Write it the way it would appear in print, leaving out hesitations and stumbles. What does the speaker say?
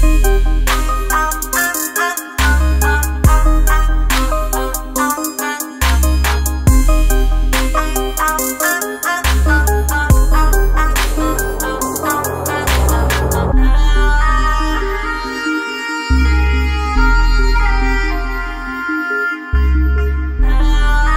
(no speech)